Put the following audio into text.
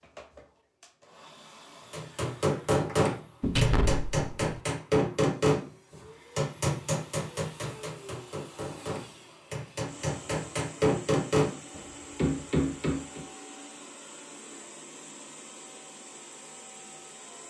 (no speech)